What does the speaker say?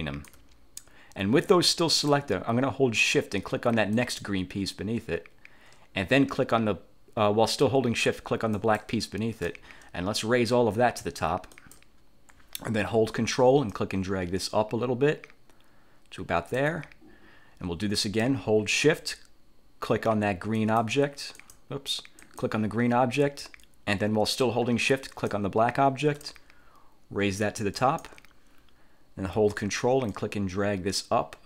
them. And with those still selected, I'm going to hold Shift and click on that next green piece beneath it. And then click on the, while still holding Shift, click on the black piece beneath it. And let's raise all of that to the top. And then hold Control and click and drag this up a little bit to about there. And we'll do this again. Hold Shift, click on that green object. Oops. Click on the green object. And then while still holding Shift, click on the black object. Raise that to the top. And hold Control and click and drag this up